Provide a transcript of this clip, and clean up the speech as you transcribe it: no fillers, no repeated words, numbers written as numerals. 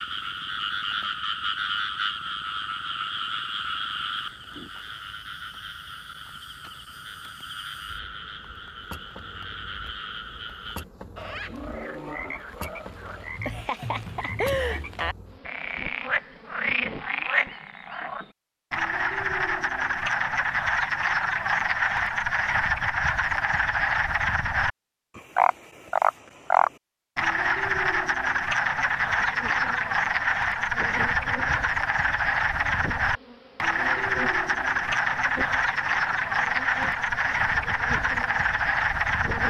(no speech)